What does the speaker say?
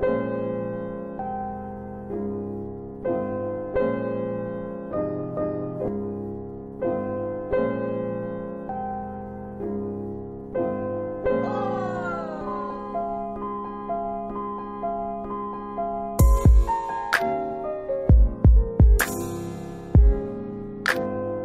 (no speech)